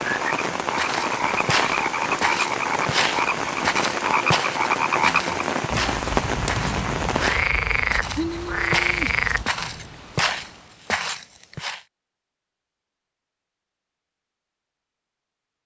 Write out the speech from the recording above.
(no speech)